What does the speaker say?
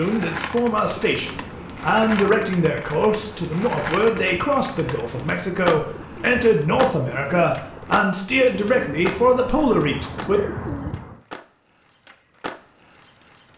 Its former station, and directing their course to the northward, they crossed the Gulf of Mexico, entered North America, and steered directly for the polar regions with